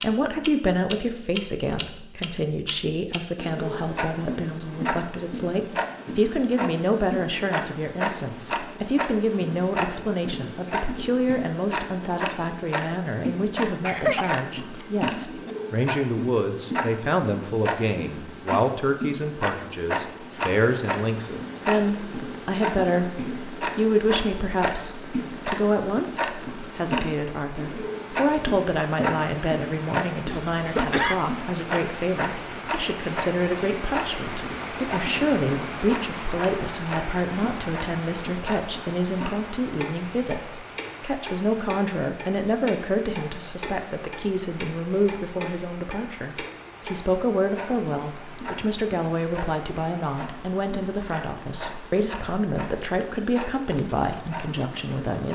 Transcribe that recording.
"And what have you been at with your face again?" continued she, as the candle held by that damsel reflected its light. "If you can give me no better assurance of your innocence, if you can give me no explanation of the peculiar and most unsatisfactory manner in which you have met the charge, yes." Ranging the woods, they found them full of game, wild turkeys and partridges, bears and lynxes. "Then I had better... You would wish me, perhaps, to go at once?" hesitated Arthur. "Were I told that I might lie in bed every morning until 9 or 10 o'clock as a great favor, I should consider it a great punishment. It were surely a breach of politeness on my part not to attend Mr. Ketch in his impromptu evening visit." Ketch was no conjurer, and it never occurred to him to suspect that the keys had been removed before his own departure. He spoke a word of farewell, which Mr. Galloway replied to by a nod, and went into the front office. Greatest condiment that tripe could be accompanied by, in conjunction with onions.